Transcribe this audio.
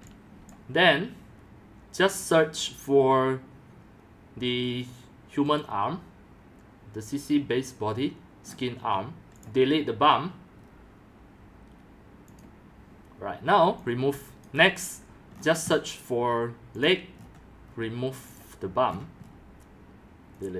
Then just search for the human arm, the CC base body skin arm, delete the bump. Right, now remove. Next, just search for leg, remove the bump, delete.